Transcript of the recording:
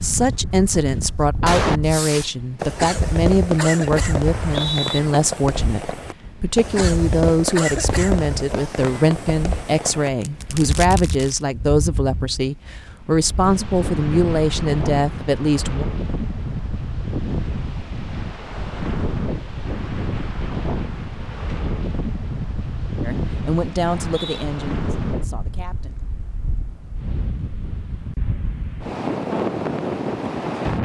Such incidents brought out in narration the fact that many of the men working with him had been less fortunate, particularly those who had experimented with the Röntgen X-ray, whose ravages, like those of leprosy, were responsible for the mutilation and death of at least one. And went down to look at the engines and saw the captain.